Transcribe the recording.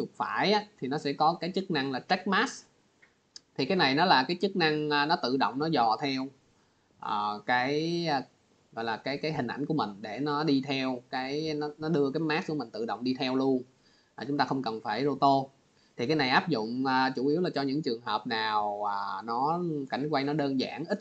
phải á, thì nó sẽ có cái chức năng là track mask. Thì cái này nó là cái chức năng nó tự động nó dò theo cái gọi là cái hình ảnh của mình để nó đi theo cái nó đưa cái mask của mình tự động đi theo luôn. Chúng ta không cần phải roto. Thì cái này áp dụng chủ yếu là cho những trường hợp nào nó cảnh quay nó đơn giản, ít